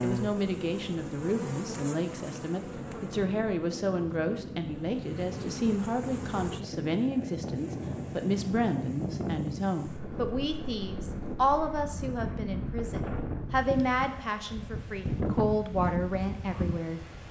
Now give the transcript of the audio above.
There was no mitigation of the rudeness, in Lake's estimate, that Sir Harry was so engrossed and elated as to seem hardly conscious of any existence but Miss Brandon's and his own. But we thieves, all of us who have been in prison, have a mad passion for freedom. Cold water ran everywhere.